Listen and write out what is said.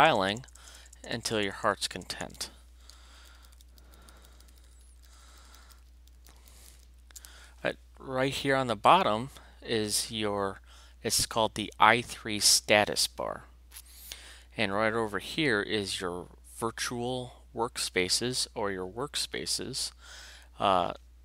tiling until your heart's content. Right here on the bottom is it's called the i3 status bar. And right over here is your virtual workspaces or your workspaces.